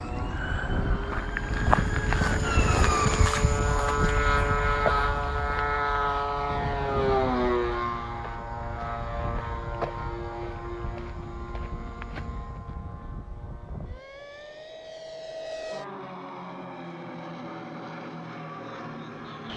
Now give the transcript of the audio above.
(no speech)